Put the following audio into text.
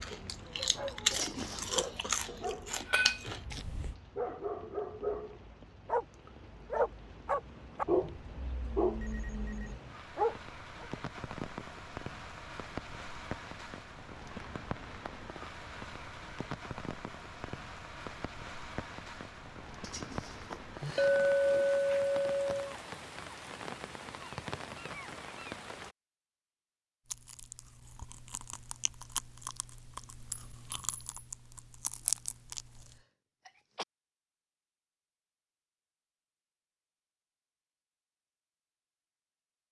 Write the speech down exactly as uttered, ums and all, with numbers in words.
(no speech)